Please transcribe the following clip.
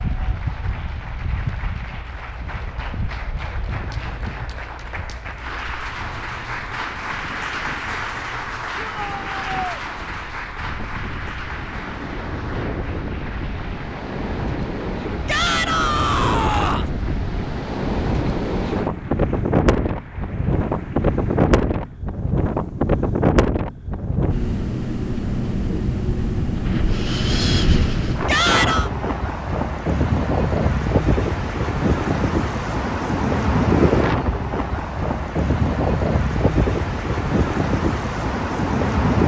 (no speech)